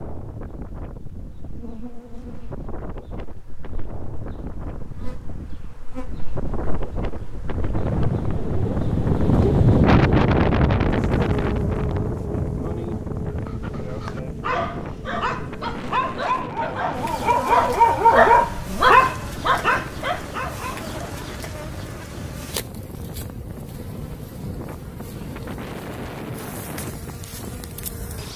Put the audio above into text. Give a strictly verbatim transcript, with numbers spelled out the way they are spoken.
(no speech)